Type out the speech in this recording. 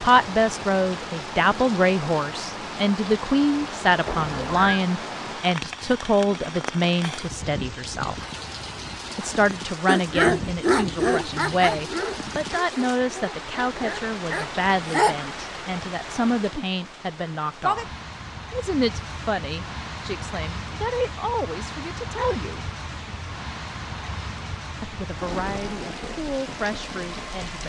Hotbest rode a dapple gray horse, and the queen sat upon a lion and took hold of its mane to steady herself. It started to run again in its usual rushing way, but Dot noticed that the cowcatcher was badly bent and that some of the paint had been knocked off. "Isn't it funny," she exclaimed, "that I always forget to tell you?" With a variety of cool, fresh fruit and